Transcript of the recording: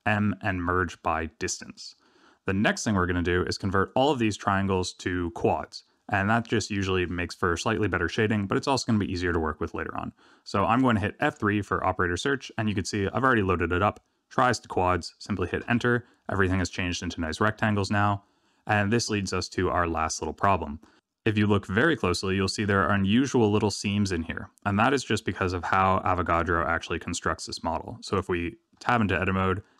M and merge by distance. The next thing we're going to do is convert all of these triangles to quads. And that just usually makes for slightly better shading, but it's also going to be easier to work with later on. So I'm going to hit F3 for operator search, and you can see I've already loaded it up. Tries to quads, simply hit enter. Everything has changed into nice rectangles now. And this leads us to our last little problem. If you look very closely, you'll see there are unusual little seams in here. And that is just because of how Avogadro actually constructs this model. So if we tab into edit mode